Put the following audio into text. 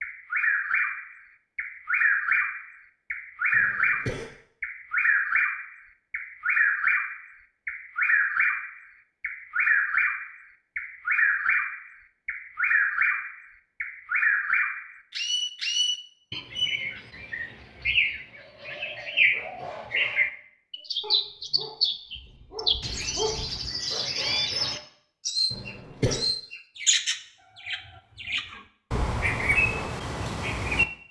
(no speech)